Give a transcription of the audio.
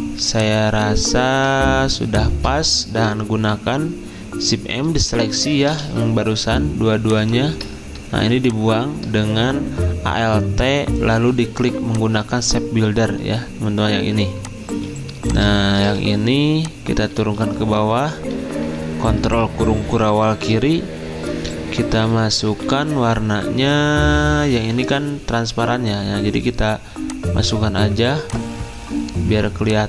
Saya rasa sudah pas dan gunakan Shift M diseleksi ya, yang barusan dua-duanya. Nah, ini dibuang dengan Alt lalu diklik menggunakan Shape Builder ya teman-teman, yang ini. Nah, yang ini kita turunkan ke bawah, Ctrl kurung kurawal kiri, kita masukkan warnanya. Yang ini kan transparannya ya, jadi kita masukkan aja biar kelihatan